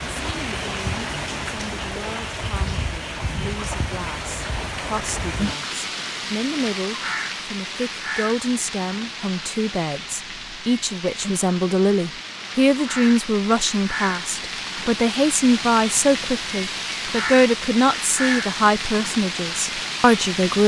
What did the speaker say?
Costly glass, and in the middle, from a thick golden stem, hung 2 beds, each of which resembled a lily. Here the dreams were rushing past, but they hastened by so quickly that Gerda could not see the high personages. Larger they grew.